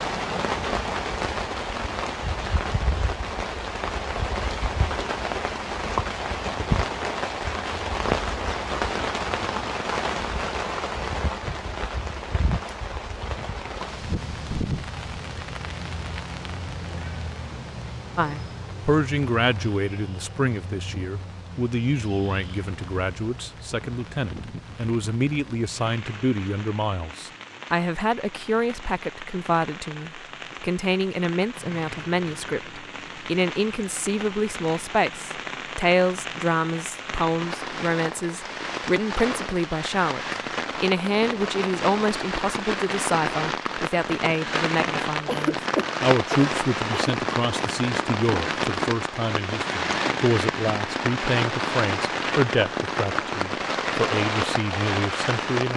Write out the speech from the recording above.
Hi. Pershing graduated in the spring of this year with the usual rank given to graduates, second lieutenant, and was immediately assigned to duty under Miles. I have had a curious packet confided to me, containing an immense amount of manuscript, in an inconceivably small space. Tales, dramas, poems, romances, written principally by Charlotte, in a hand which it is almost impossible to decipher without the aid of a magnifying glass. Our troops were to be sent across the seas to Europe for the first time in history, who was at last repaying to France her debt of gratitude for aid received nearly a century and